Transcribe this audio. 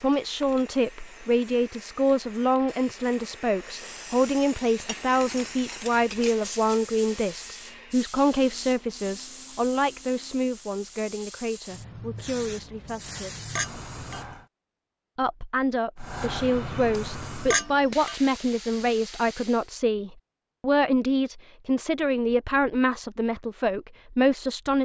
From its shorn tip radiated scores of long and slender spokes, holding in place a 1,000-feet wide wheel of wan green discs, whose concave surfaces, unlike those smooth ones girding the crater, were curiously faceted. Up and up the shields rose, but by what mechanism raised I could not see. Were indeed, considering the apparent mass of the metal folk, most astonishing